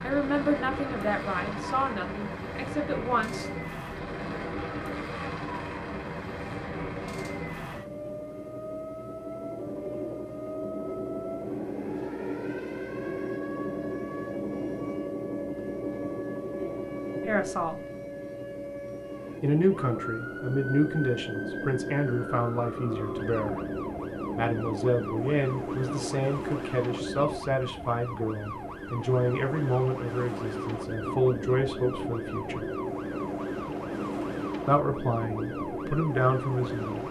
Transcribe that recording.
I remember nothing of that ride, saw nothing, except at once. Parasol. In a new country, amid new conditions, Prince Andrew found life easier to bear. Mademoiselle Bourienne was the same coquettish, self-satisfied girl, enjoying every moment of her existence and full of joyous hopes for the future. Without replying, put him down from his knee,